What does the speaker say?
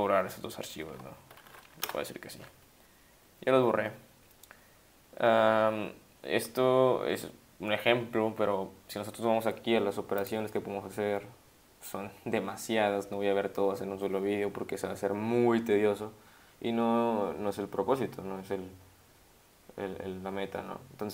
borrar esos dos archivos, ¿no? Puede decir que sí. Ya los borré. Esto es un ejemplo, pero si nosotros vamos aquí a las operaciones que podemos hacer, son demasiadas. No voy a ver todas en un solo vídeo porque se va a hacer muy tedioso y no es el propósito, no es la meta, ¿no? Entonces